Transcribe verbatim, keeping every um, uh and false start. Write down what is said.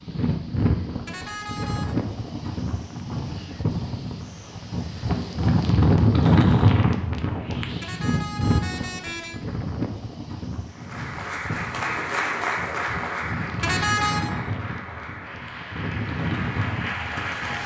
(no speech)